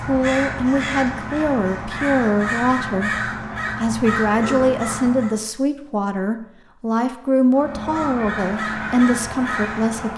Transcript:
cool, and we had clearer, purer water. As we gradually ascended the sweet water, life grew more tolerable and discomfort less acute.